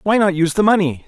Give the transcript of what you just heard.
Why not use the money?